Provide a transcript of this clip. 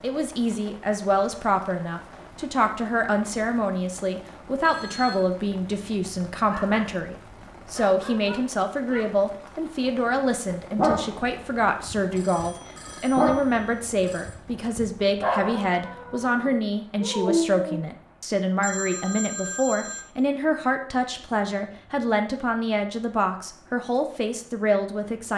It was easy, as well as proper enough, to talk to her unceremoniously without the trouble of being diffuse and complimentary. So he made himself agreeable, and Theodora listened until she quite forgot Sir Dugald, and only remembered Sabre, because his big, heavy head was on her knee and she was stroking it. Sid and Marguerite a minute before, and in her heart-touched pleasure had leant upon the edge of the box, her whole face thrilled with excitement.